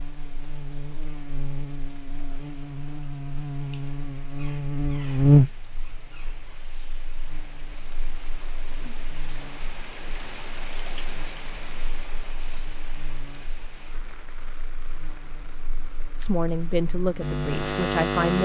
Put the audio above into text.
This morning been to look at the breach, which I find